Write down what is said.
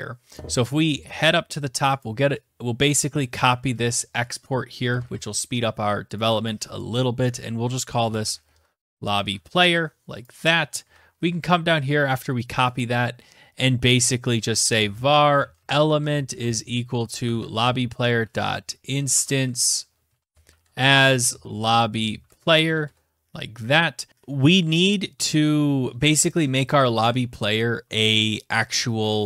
here. So if we head up to the top, we'll basically copy this export here, which will speed up our development a little bit. And we'll just call this lobby player like that. We can come down here after we copy that and basically just say var element is equal to lobby player dot instance as lobby player like that. We need to basically make our lobby player a actual